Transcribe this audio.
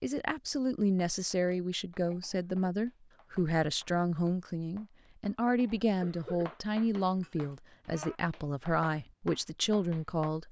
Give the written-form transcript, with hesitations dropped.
"Is it absolutely necessary we should go?" said the mother, who had a strong home clinging, and already began to hold tiny Longfield as the apple of her eye, which the children called